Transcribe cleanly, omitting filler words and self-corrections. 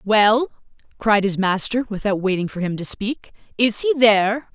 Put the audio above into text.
"Well," cried his master, without waiting for him to speak, "is he there?"